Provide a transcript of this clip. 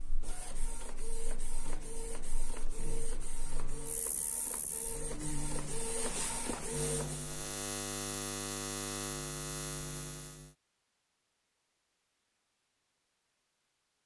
(no speech)